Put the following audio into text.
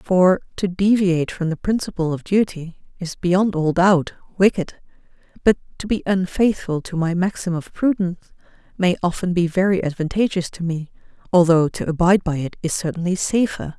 For to deviate from the principle of duty is beyond all doubt wicked, but to be unfaithful to my maxim of prudence may often be very advantageous to me, although to abide by it is certainly safer.